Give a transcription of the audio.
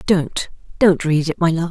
Don't read it, my love.